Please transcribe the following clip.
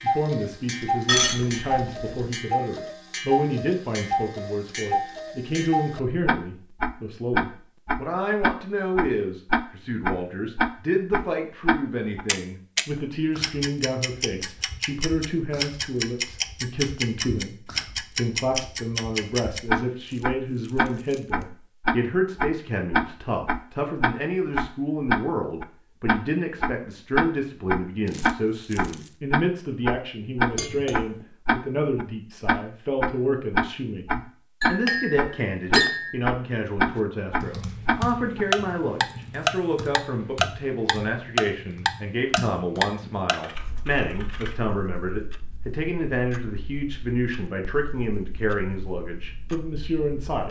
formed this speech with his lips many times before he could utter it. But when he did find spoken words for it, they came to him coherently, though slowly. "What I want to know is," pursued Walters, "did the fight prove anything?" With the tears streaming down her face, she put her 2 hands to her lips and kissed them to him, then clasped them on her breast as if she laid his ruined head there. He had heard Space Academy was tough, tougher than any other school in the world, but he didn't expect the stern discipline to begin so soon. In the midst of the action he went astray and, with another deep sigh, fell to work at his shoemaking. "And this cadet candidate," he nodded casually towards Astro, "offered to carry my luggage." Astro looked up from books and tables on astrogation and gave Tom a wan smile. Manning, as Tom remembered it, had taken advantage of the huge Venusian by tricking him into carrying his luggage. "Monsieur inside,"